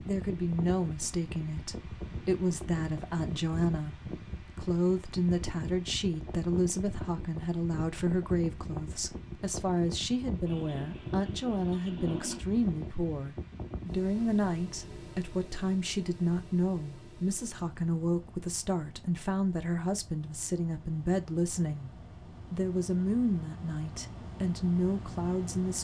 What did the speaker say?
There could be no mistaking it. It was that of Aunt Joanna, clothed in the tattered sheet that Elizabeth Hawken had allowed for her grave clothes. As far as she had been aware, Aunt Joanna had been extremely poor. During the night, at what time she did not know, Mrs. Hawken awoke with a start and found that her husband was sitting up in bed listening. There was a moon that night, and no clouds in the